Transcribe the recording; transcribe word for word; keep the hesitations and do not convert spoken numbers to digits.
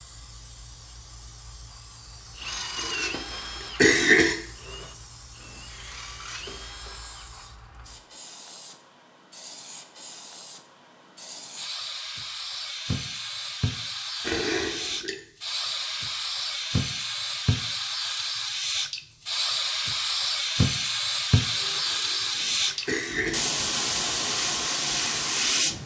(no speech)